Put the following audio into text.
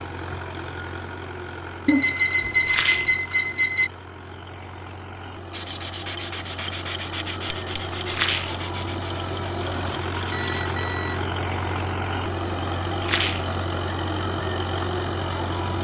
(no speech)